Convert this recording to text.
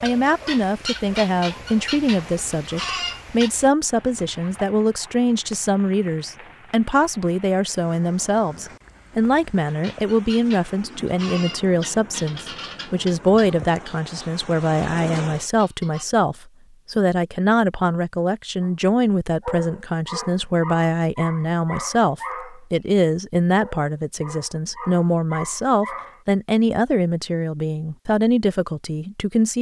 I am apt enough to think I have, in treating of this subject, made some suppositions that will look strange to some readers, and possibly they are so in themselves. In like manner, it will be in reference to any immaterial substance, which is void of that consciousness whereby I am myself to myself, so that I cannot upon recollection join with that present consciousness whereby I am now myself. It is, in that part of its existence, no more myself than any other immaterial being, without any difficulty, to conceive